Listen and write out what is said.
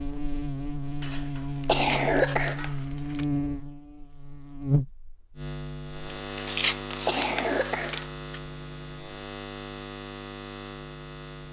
(no speech)